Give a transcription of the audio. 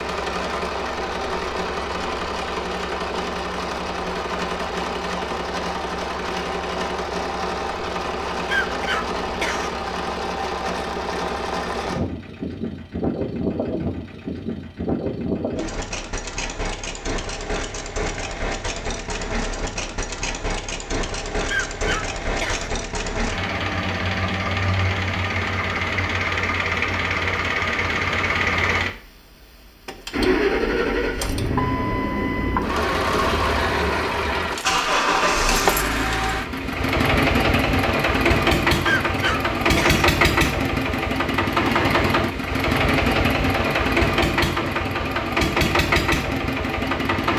(no speech)